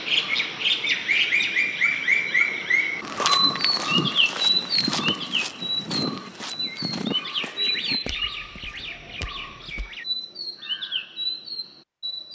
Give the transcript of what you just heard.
(no speech)